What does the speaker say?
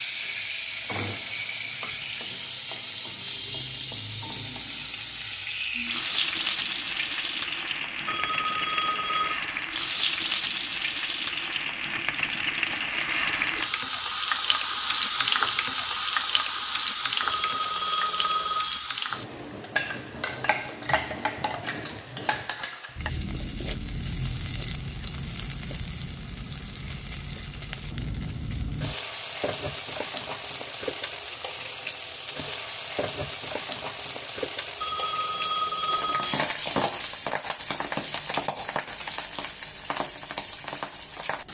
(no speech)